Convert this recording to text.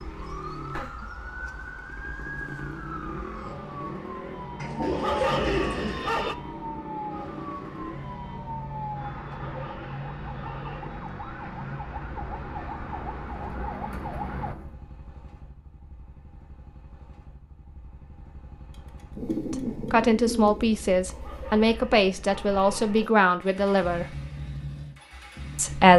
Cut into small pieces and make a paste that will also be ground with the liver. As